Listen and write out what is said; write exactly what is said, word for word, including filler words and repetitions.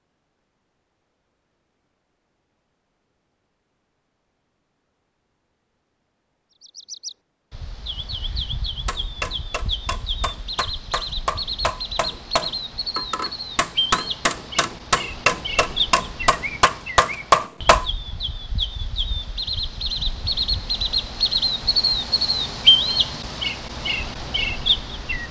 (no speech)